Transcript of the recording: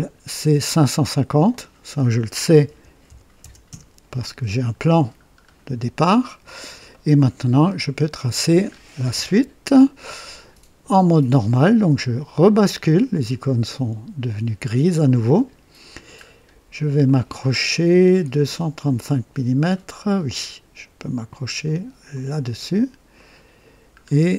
c'est 550, ça je le sais parce que j'ai un plan de départ. Et maintenant, je peux tracer la suite en mode normal. Donc je rebascule, les icônes sont devenues grises à nouveau. Je vais m'accrocher 235 mm, oui, je peux m'accrocher là-dessus. Et